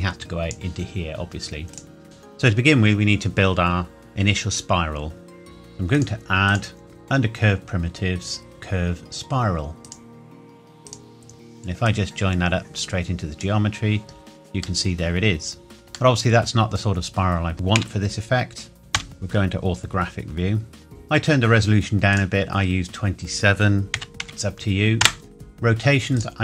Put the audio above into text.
had to go out into here, obviously. So to begin with, we need to build our initial spiral. I'm going to add, under curve primitives, curve spiral. And if I just join that up straight into the geometry, you can see there it is. But obviously that's not the sort of spiral I want for this effect. We'll go into orthographic view. I turned the resolution down a bit. I use 27. It's up to you. Rotations,